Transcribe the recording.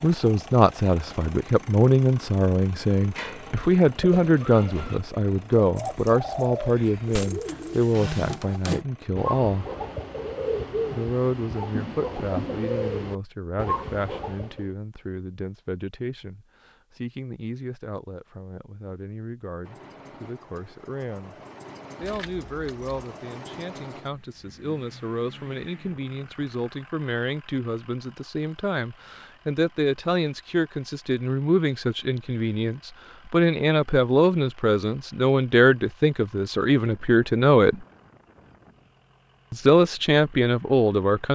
Musa was not satisfied, but kept moaning and sorrowing, saying, "If we had 200 guns with us, I would go, but our small party of men they will attack by night and kill all." The road was a mere footpath, leading in the most erratic fashion into and through the dense vegetation, seeking the easiest outlet from it without any regard to the course it ran. They all knew very well that the enchanting countess's illness arose from an inconvenience resulting from marrying 2 husbands at the same time, and that the Italian's cure consisted in removing such inconvenience, but in Anna Pavlovna's presence no one dared to think of this or even appear to know it. Zealous champion of old of our